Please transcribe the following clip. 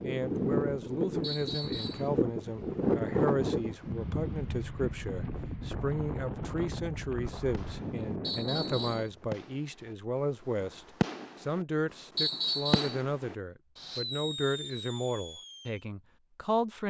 And whereas Lutheranism and Calvinism are heresies repugnant to Scripture, springing up 3 centuries since and anathematized by East as well as West, some dirt sticks longer than other dirt, but no dirt is immortal. Called for